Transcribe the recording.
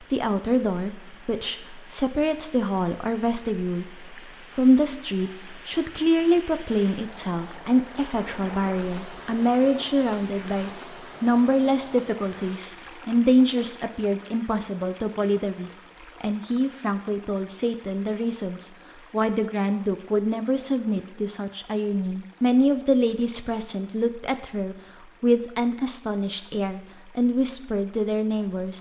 The outer door, which separates the hall or vestibule from the street, should clearly proclaim itself an effectual barrier. A marriage surrounded by numberless difficulties and dangers appeared impossible to Polidori, and he frankly told Satan the reasons why the Grand Duke would never submit to such a union. Many of the ladies present looked at her with an astonished air and whispered to their neighbors